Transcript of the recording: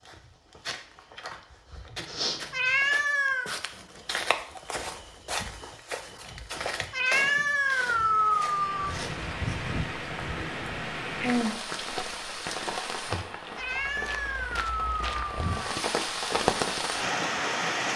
(no speech)